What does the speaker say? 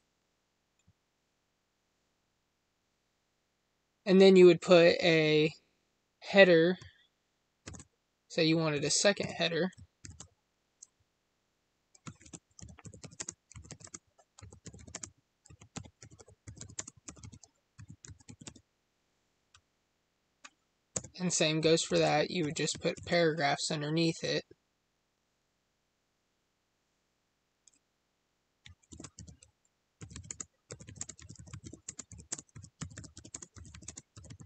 And then you would put a header. Say you wanted a second header. And same goes for that. You would just put paragraphs underneath it.